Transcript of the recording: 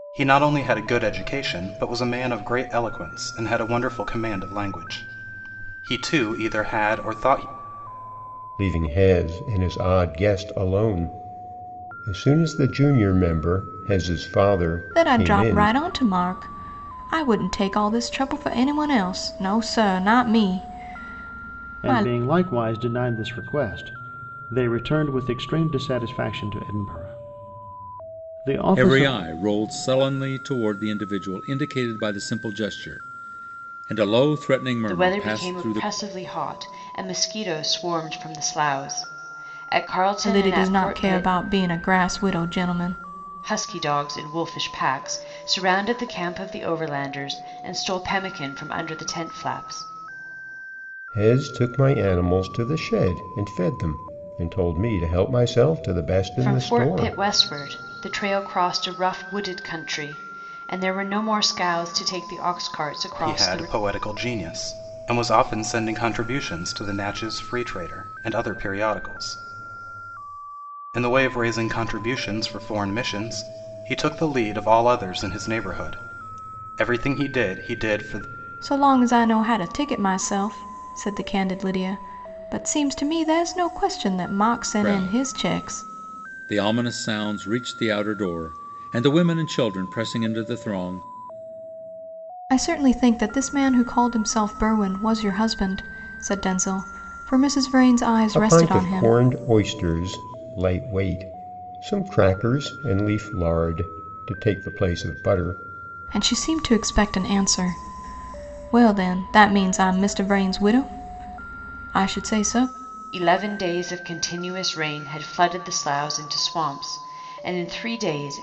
He not only had a good education, but was a man of great eloquence, and had a wonderful command of language. He too either had or thought, leaving Hez and his odd guest alone. As soon as the junior member, Hez's father, then I dropped right on to Mark. I wouldn't take all this trouble for anyone else. No, sir, not me. And being likewise denied this request, they returned with extreme dissatisfaction to Edinburgh. Every eye rolled sullenly toward the individual indicated by the simple gesture, and a low, threatening murmur passed through the... The weather became oppressively hot, and mosquitoes swarmed from the sloughs. At Carlton Liddy does not care about being a grass widow, gentlemen. Husky dogs in wolfish packs surrounded the camp of the overlanders and stole pemmican from under the tent flaps. Hez took my animals to the shed and fed them, and told me to help myself to the best in the store. From Fort Pitt westward, the trail crossed a rough wooded country, and there were no more scows to take the ox carts across. He had poetical genius, and was often sending contributions to the Natchez Free Trader and other periodicals. In the way of raising contributions for foreign missions, he took the lead of all others in his neighborhood. Everything he did for So long as I know how to ticket myself, said the candid Lydia, but seems to me there's no question that Mark sent in his checks. The ominous sounds reached the outer door, and the women and children pressing into the throng. I certainly think that this man who called himself Berwin was your husband, said Denzil, for Mrs. Vrain's eyes rested on him. A pint of corned oysters, lightweight, some crackers and leaf lard to take the place of butter. And she seemed to expect an answer. Well then, that means I'm Mr. Vrain's widow? I should say so. 11 days of continuous rain had flooded the sloughs into swamps, and in 3 days